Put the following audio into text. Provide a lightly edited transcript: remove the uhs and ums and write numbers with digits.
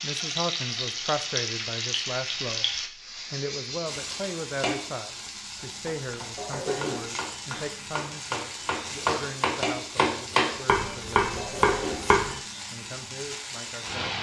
Mrs. Hawkins was prostrated by this last blow, and it was well that Clay was at her side to stay her with comforting words and take upon himself the ordering of the household with the words of the Lord. When it comes to it, like ourselves,